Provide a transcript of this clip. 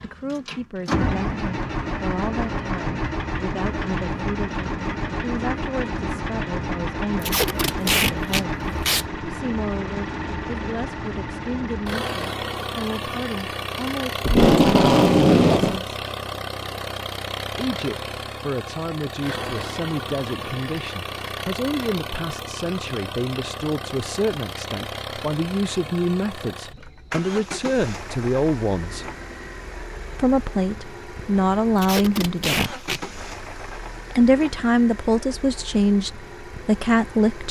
The cruel keepers had left him for all that time without either food or drink. He was afterwards discovered by his owner and sent home. Lucy, moreover, was blessed with extreme good nature and was pardoned almost Egypt, for a time reduced to a semi-desert condition, has only in the past century been restored to a certain extent by the use of new methods and a return to the old ones. From a plate, not allowing him to get up. And every time the poultice was changed, the cat licked